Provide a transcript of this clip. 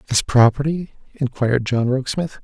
"This property?" inquired John Rokesmith.